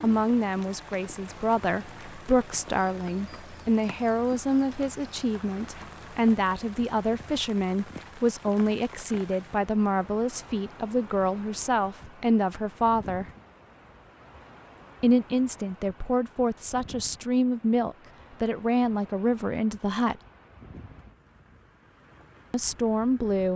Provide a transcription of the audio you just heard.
Among them was Grace's brother, Brooks Darling, and the heroism of his achievement and that of the other fishermen was only exceeded by the marvelous feat of the girl herself and of her father. In an instant there poured forth such a stream of milk that it ran like a river into the hut. A storm blew,